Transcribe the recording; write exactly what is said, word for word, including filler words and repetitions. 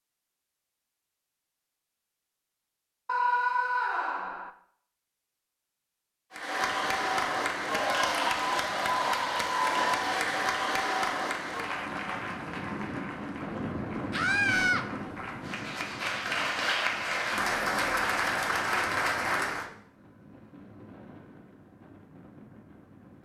(no speech)